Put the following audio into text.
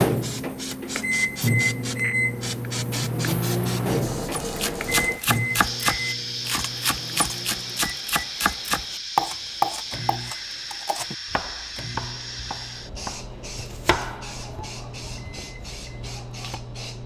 (no speech)